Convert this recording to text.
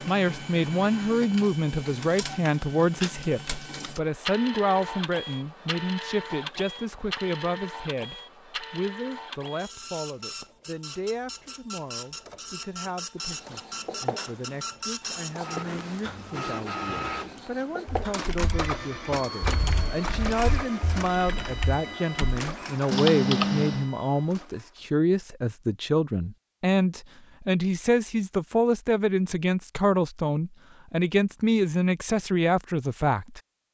Mirth made one hurried movement of his right hand towards his hip, but a sudden growl from Breton made him shift it just as quickly above his head. Whither the left followed it. Then day after tomorrow we could have the picnic, and for the next week I have a magnificent idea. But I want to talk it over with your father." And she nodded and smiled at that gentleman in a way which made him almost as curious as the children. And he says he's the fullest evidence against Cardlestone, and against me as an accessory after the fact."